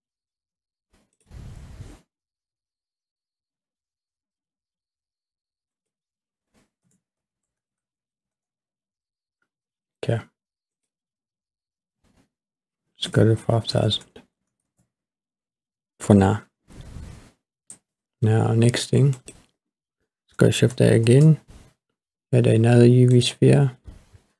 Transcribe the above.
Okay. Let's go to 5,000 for now. Now, next thing, let's go Shift A again, add another UV sphere,